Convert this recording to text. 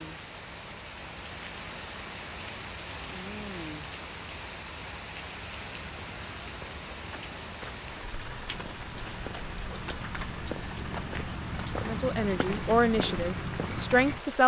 Mm. Mental energy or initiative. Strength to